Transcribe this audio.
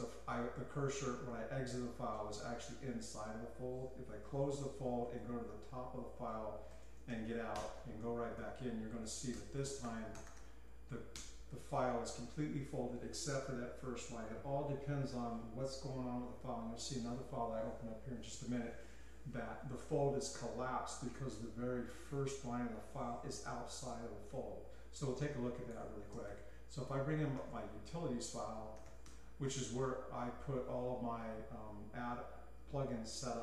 the cursor, when I exit the file, is actually inside the fold. If I close the fold and go to the top of the file and get out and go right back in, you're going to see that this time the file is completely folded except for that first line. It all depends on what's going on with the file. And you'll see another file I open up here in just a minute that the fold is collapsed because the very first line of the file is outside of the fold. So we'll take a look at that really quick. So if I bring in my utilities file, which is where I put all of my ad plugins set